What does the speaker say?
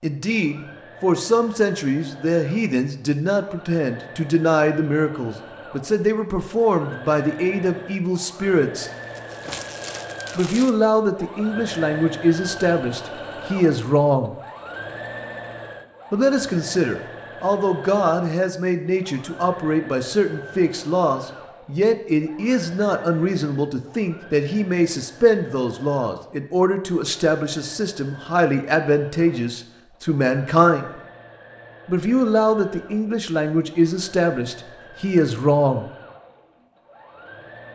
Indeed, for some centuries the heathens did not pretend to deny the miracles, but said they were performed by the aid of evil spirits. But if you allow that the English language is established, he is wrong. But let us consider, although God has made nature to operate by certain fixed laws, yet it is not unreasonable to think that he may suspend those laws in order to establish a system highly advantageous to mankind. But if you allow that the English language is established, he is wrong.